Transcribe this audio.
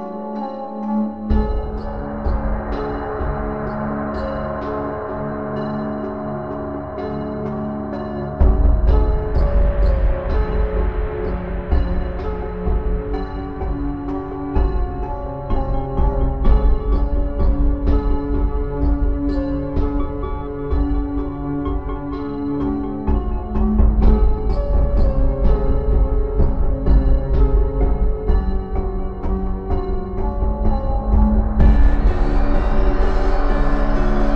(no speech)